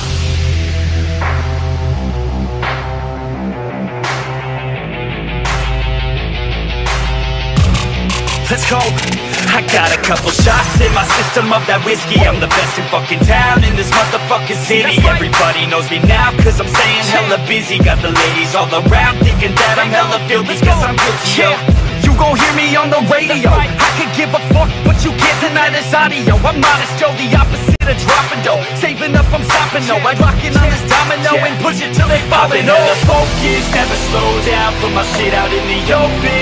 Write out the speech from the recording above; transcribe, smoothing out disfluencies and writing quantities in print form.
Let's go. I got a couple shots in my system of that whiskey. I'm the best in fucking town in this motherfucking city. Everybody knows me now cause I'm staying hella busy. Got the ladies all around thinking that I'm hella filthy cause I'm guilty, yo. You gon' hear me on the radio. I could give a fuck but you can't deny this audio. I'm modest, yo, the opposite of dropping dough. Saving up, I'm stopping, no. I lock in on this domino and push it till they fall. I've been hella focused, never slow down. Put my shit out in the open.